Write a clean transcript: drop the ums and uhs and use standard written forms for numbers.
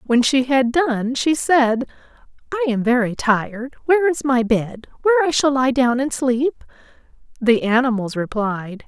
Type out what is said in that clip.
When she had done, she said, "I am very tired. Where is my bed, where I shall lie down and sleep?" The animals replied,